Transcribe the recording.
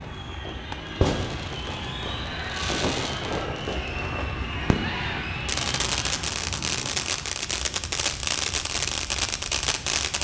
(no speech)